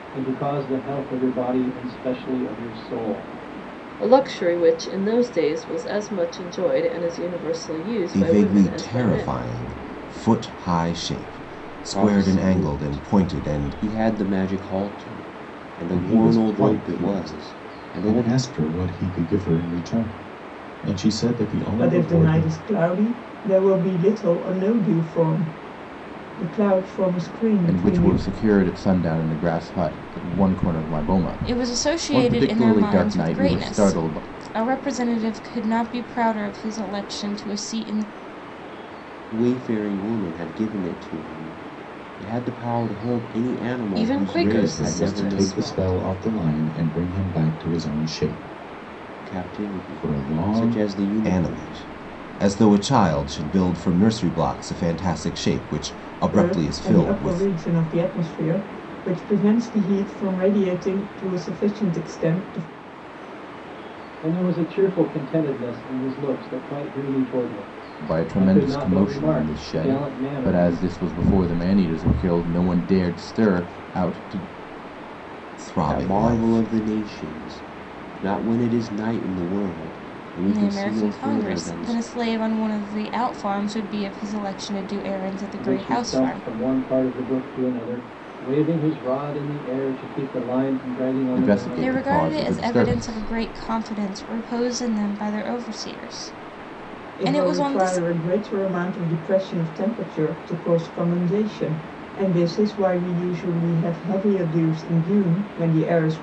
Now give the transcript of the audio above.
and to cause the health of your body and especially of your soul. A luxury which, in those days, was as much enjoyed and as universally used by women as by men. Terrifying, foot-high shape, squared and angled and pointed and... He had the magic halter, and the worn old rope it was, and asked her what he could give her in return. And she said that the only... But if the night is cloudy, there will be little or no dew form. The clouds form a screen and which were secured at sundown in the grass hut at one corner of my boma. It was associated in their minds with greatness. Our representative could not be prouder of his election to a seat in... Wayfaring woman had given it to him. It had the power to hold any animal. Even Quakers had to take the spell off the lion and bring him back to his own shape. Captivity for a long, such as the animate, as though a child should build from nursery blocks a fantastic shape which abruptly is filled with the region of the atmosphere, which prevents the heat from radiating to a sufficient extent. And there was a cheerful contentedness in his looks that quite drew me toward him. By a tremendous commotion in this shed, but as this was before the man-eaters were killed, no one dared stir out to throbbing marvel of the nations, not when it is night in the world. In the American Congress, then a slave on one of the out farms would be of his election to do errands at the great house farm. From one part of the brook to another, waving his rod in the air to keep the line from dragging on the ground. They regarded it as evidence of a great confidence reposed in them by their overseers. And it was on this... a greater amount of depression of temperature to cause condensation, and this is why we usually have heavier dews in June when the air is